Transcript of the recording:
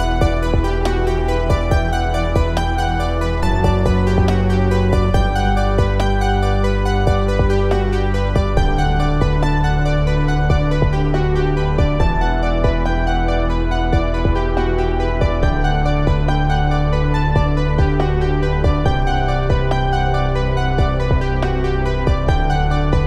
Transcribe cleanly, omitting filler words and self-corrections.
(no speech)